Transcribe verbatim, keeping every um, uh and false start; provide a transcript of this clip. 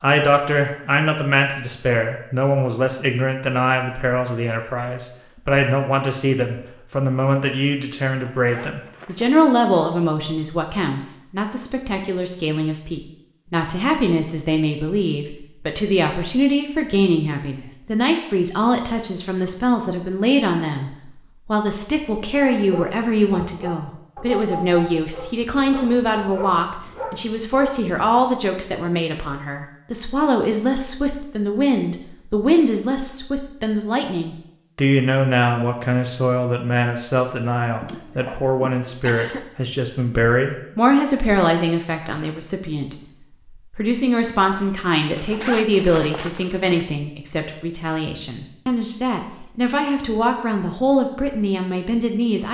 "Aye, Doctor, I am not the man to despair. No one was less ignorant than I of the perils of the enterprise, but I did not want to see them from the moment that you determined to brave them." The general level of emotion is what counts, not the spectacular scaling of peak. Not to happiness, as they may believe, but to the opportunity for gaining happiness. The knife frees all it touches from the spells that have been laid on them, while the stick will carry you wherever you want to go. But it was of no use. He declined to move out of a walk, and she was forced to hear all the jokes that were made upon her. "The swallow is less swift than the wind. The wind is less swift than the lightning." Do you know now what kind of soil that man of self-denial, that poor one in spirit, has just been buried? More has a paralyzing effect on the recipient, producing a response in kind that takes away the ability to think of anything except retaliation. Manage that, and if I have to walk round the whole of Brittany on my bended knees,